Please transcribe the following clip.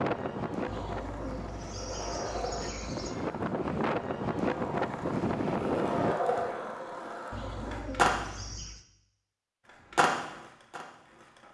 (no speech)